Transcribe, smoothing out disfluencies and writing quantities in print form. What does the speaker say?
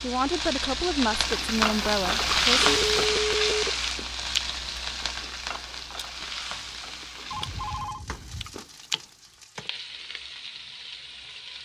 He wanted but a couple of muskets and an umbrella.